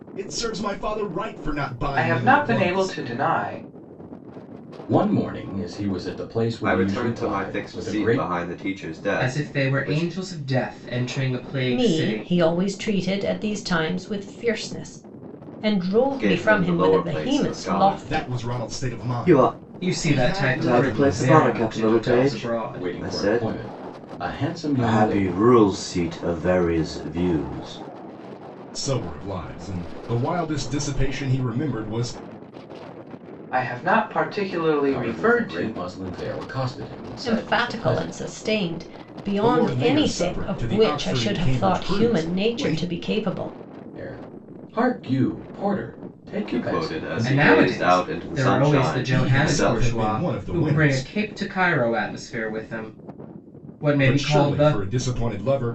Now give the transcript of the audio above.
It serves my father right for not buying. I have not been able to deny. One morning, as he was at the place where I returned to my fixed seat behind the teacher's desk. As if they were angels of death entering the plague city. Me, he always treated at these times with fierceness, and drove me from him with a vehemence lofty. That was Ronald's state of mind. You see that type of the place of honor, Captain Littlepage. Waiting for an appointment. A handsome young lady. The rural seat of various views. Sober lives, and the wildest dissipation he remembered was... I have not particularly referred to... muslin veil accosted him and said, emphatical and sustained, beyond anything of which I should have thought human nature to be capable. Hark you, Porter. Take your quoted as he gazed out into the sunshine. There are always the Johannes bourgeois who bring a Cape to Cairo atmosphere with them. What may be called the... for a disappointed lover,